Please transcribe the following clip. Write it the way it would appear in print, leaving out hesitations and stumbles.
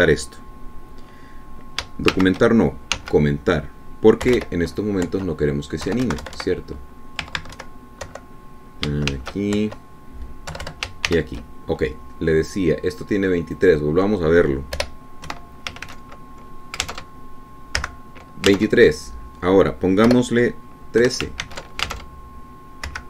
esto. Documentar no, comentar, porque en estos momentos no queremos que se anime, ¿cierto? Aquí y aquí. Ok, le decía, esto tiene 23, volvamos a verlo. 23, ahora pongámosle 13.